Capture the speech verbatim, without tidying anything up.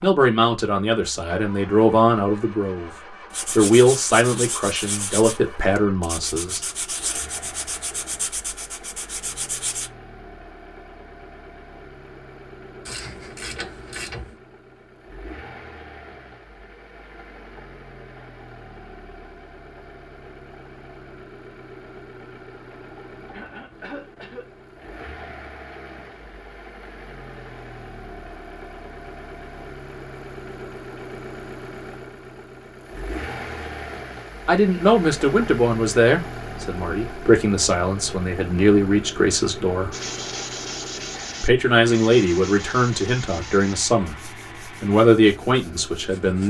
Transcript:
Milbury mounted on the other side, and they drove on out of the grove, their wheels silently crushing delicate patterned mosses. I didn't know Mister Winterbourne was there, said Marty, breaking the silence when they had nearly reached Grace's door. Patronizing lady would return to Hintock during the summer, and whether the acquaintance which had been